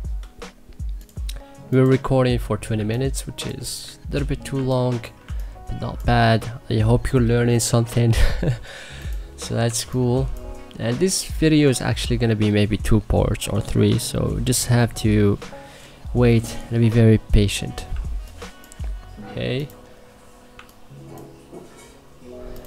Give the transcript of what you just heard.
We're recording for 20 minutes, which is a little bit too long, but not bad. I hope you're learning something. So that's cool. And this video is actually gonna be maybe 2 parts or 3, so just have to wait and be very patient. Okay.